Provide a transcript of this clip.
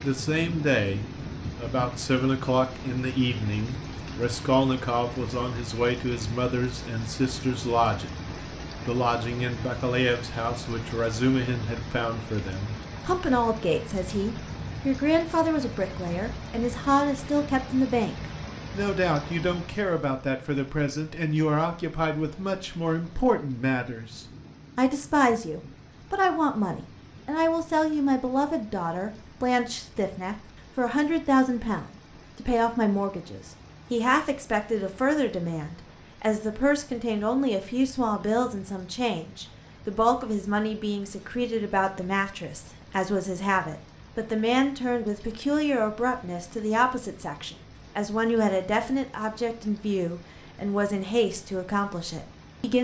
The same day, about 7 o'clock in the evening, Raskolnikov was on his way to his mother's and sister's lodging, the lodging in Bakaleyev's house which Razumihin had found for them. "Pump in Aldgate," says he. "Your grandfather was a bricklayer, and his hod is still kept in the bank." "No doubt you don't care about that for the present, and you are occupied with much more important matters." "I despise you, but I want money, and I will sell you my beloved daughter, Blanche Stiffneck, for 100,000 pounds, to pay off my mortgages." He half expected a further demand, as the purse contained only a few small bills and some change, the bulk of his money being secreted about the mattress, as was his habit. But the man turned with peculiar abruptness to the opposite section, as one who had a definite object in view and was in haste to accomplish it.